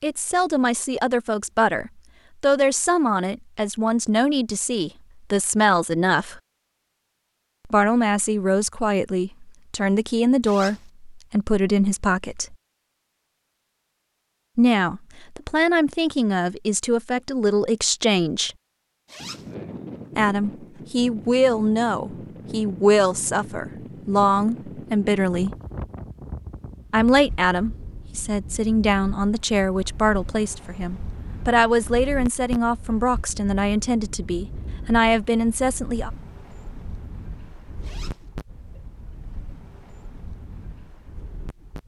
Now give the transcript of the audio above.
It's seldom I see other folks' butter, though there's some on it, as one's no need to see. The smell's enough." Barnell Massey rose quietly, turned the key in the door, and put it in his pocket. "Now, the plan I'm thinking of is to effect a little exchange. Adam, he will know. He will suffer, long and bitterly." "I'm late, Adam," he said, sitting down on the chair which Bartle placed for him. "But I was later in setting off from Broxton than I intended to be, and I have been incessantly up."